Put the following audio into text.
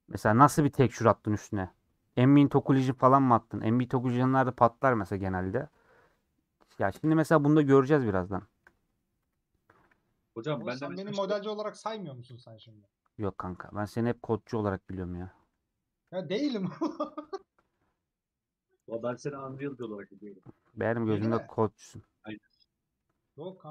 Mesela nasıl bir tek şur attın üstüne? Envy'in Tokulijin falan mı attın? Envy Tokulijinler de patlar mesela genelde. Ya şimdi mesela bunu da göreceğiz birazdan. Hocam ben sen beni modelci olarak saymıyor musun sen şimdi? Yok kanka. Ben seni hep kodcu olarak biliyorum ya. Ya değilim. Ben seni Unreal olarak biliyorum. Benim gözümde kodcusun. Aynen. Yok